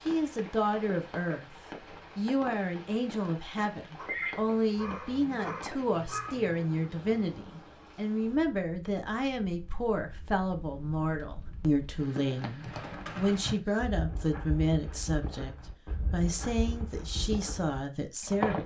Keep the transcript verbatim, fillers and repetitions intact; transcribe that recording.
He is a daughter of earth. You are an angel of heaven. Only be not too austere in your divinity, and remember that I am a poor, fallible mortal." A year or two later, when she brought up the dramatic subject by saying that she saw that Sarah